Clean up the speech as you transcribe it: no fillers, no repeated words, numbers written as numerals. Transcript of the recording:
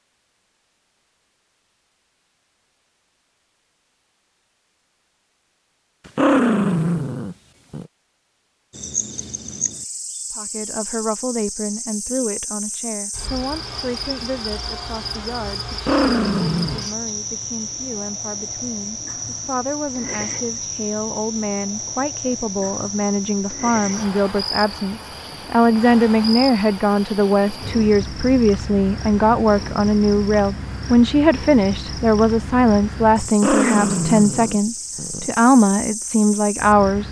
Pocket of her ruffled apron and threw it on a chair. Her once frequent visits across the yard to Mrs. Murray became few and far between. His father was an active, hale old man, quite capable of managing the farm in Gilbert's absence. Alexander McNair had gone to the West 2 years previously and got work on a new rail. When she had finished, there was a silence lasting perhaps 10 seconds. To Alma, it seemed like hours.